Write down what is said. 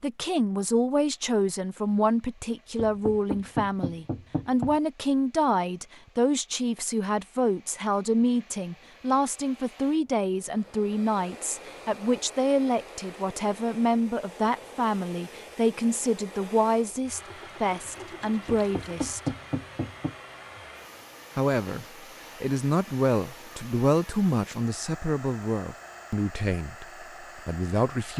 The king was always chosen from one particular ruling family, and when a king died, those chiefs who had votes held a meeting lasting for 3 days and 3 nights, at which they elected whatever member of that family they considered the wisest, best, and bravest. However, it is not well to dwell too much on the separable verb retained, but without refusing